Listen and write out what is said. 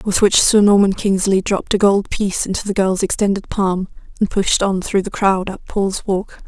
with which Sir Norman Kingsley dropped a gold piece into the girl's extended palm and pushed on through the crowd up Paul's Walk.